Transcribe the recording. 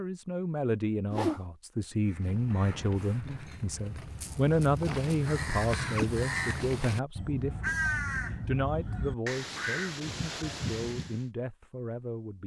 There is no melody in our hearts this evening, my children, he said. When another day has passed over us, it will perhaps be different. Tonight, the voice so recently stilled in death forever would be